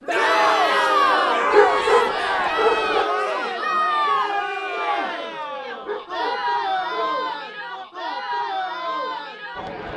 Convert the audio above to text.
(no speech)